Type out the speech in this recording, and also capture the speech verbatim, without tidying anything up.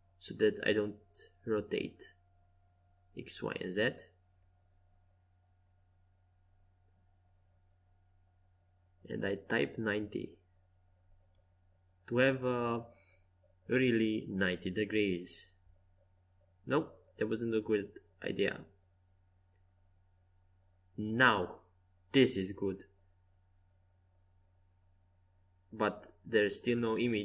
so that I don't rotate X, Y, and Z. And I type ninety to have a really ninety degrees. Nope, that wasn't a good idea. Now, this is good. But there's still no image.